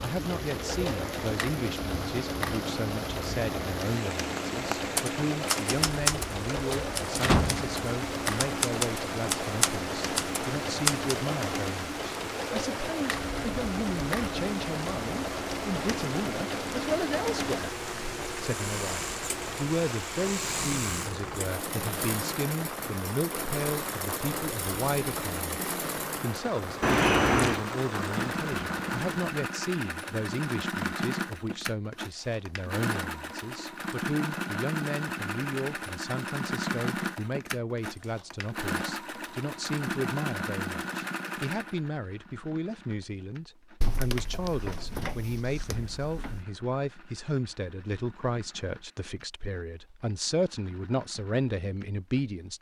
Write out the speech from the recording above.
I have not yet seen those English beauties of which so much is said in their own romances, but whom the young men from New York and San Francisco who make their way to Gladstonopolis do not seem to admire very much. I suppose a young woman may change her mind, in Britannula as well as elsewhere, said my wife, who were the very cream, as it were, that had been skimmed from the milk pail of the people of a wide economy. Themselves more than ordinary intelligent. I have not yet seen those English beauties of which so much is said in their own romances, but whom the young men from New York and San Francisco who make their way to Gladstonopolis do not seem to admire very much. He had been married before we left New Zealand, and was childless when he made for himself and his wife his homestead at Little Christchurch, the Fixed Period, and certainly would not surrender him in obedience